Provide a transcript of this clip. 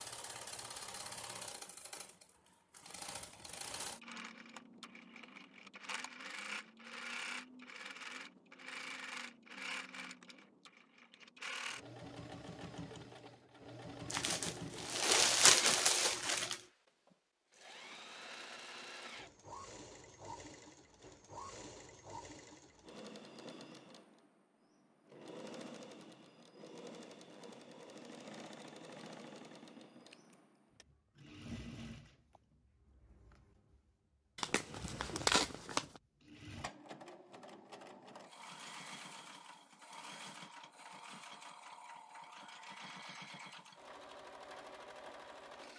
(no speech)